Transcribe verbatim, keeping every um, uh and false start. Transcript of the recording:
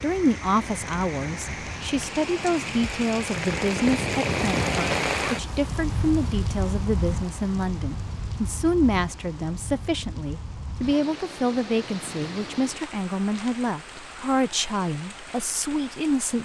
During the office hours, she studied those details of the business at Frankfurt which differed from the details of the business in London, and soon mastered them sufficiently to be able to fill the vacancy which Mister Engelman had left. "Poor child, a sweet, innocent